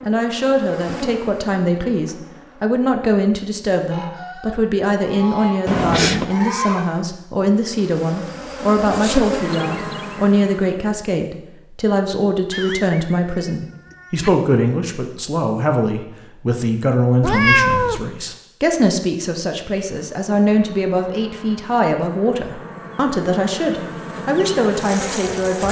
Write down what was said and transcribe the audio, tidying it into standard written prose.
and I assured her that, take what time they pleased, I would not go in to disturb them, but would be either in or near the garden, in this summer house, or in the cedar one, or about my poultry yard, or near the great cascade, till I was ordered to return to my prison. He spoke good English, but slow, heavily, with the guttural intonation of his race. Gesner speaks of such places as are known to be above 8 feet high above water. Answered that I should. I wish there were time to take your advice.